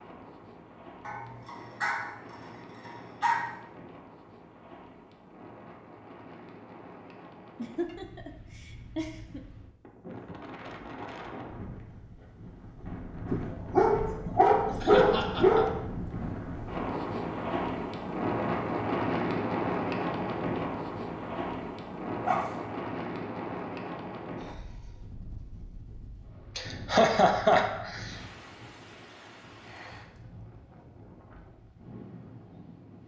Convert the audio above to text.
(no speech)